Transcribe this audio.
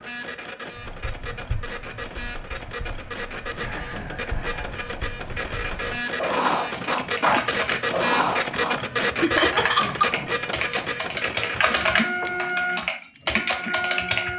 (no speech)